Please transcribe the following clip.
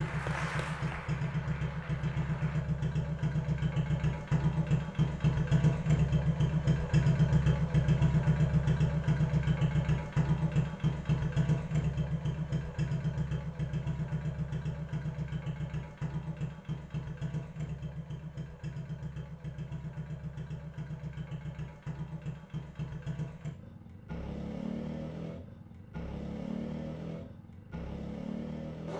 (no speech)